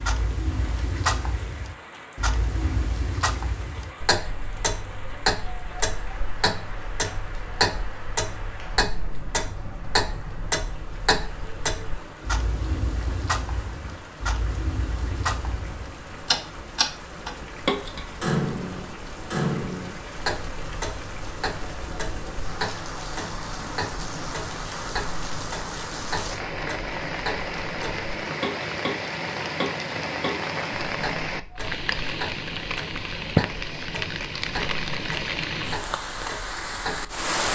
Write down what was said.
(no speech)